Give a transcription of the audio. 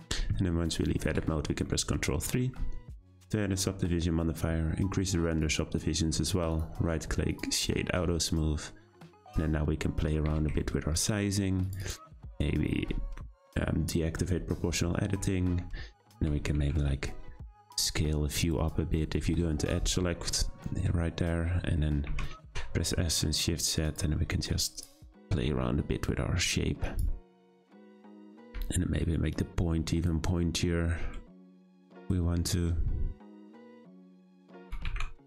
And then once we leave edit mode, we can press Ctrl 3 to add a subdivision modifier, increase the render subdivisions as well, right click, shade auto smooth. And then now we can play around a bit with our sizing, maybe deactivate proportional editing, and then we can maybe like scale a few up a bit. If you go into edge select right there and then press S and Shift Z, and then we can just play around a bit with our shape. And then maybe make the point even pointier we want to.